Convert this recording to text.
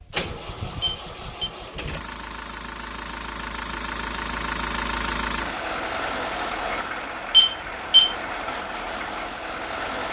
(no speech)